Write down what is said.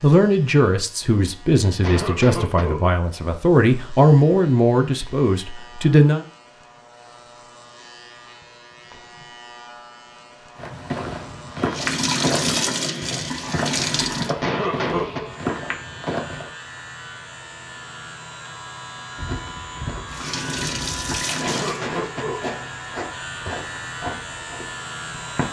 The learned jurists whose business it is to justify the violence of authority are more and more disposed to deny.